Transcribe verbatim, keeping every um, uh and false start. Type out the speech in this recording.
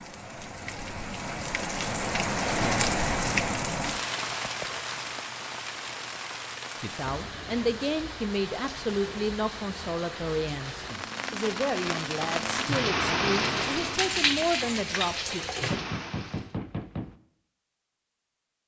Without, and again he made absolutely no consolatory answer. He's a very young lad, still at school, and he's taken more than a drop ticket.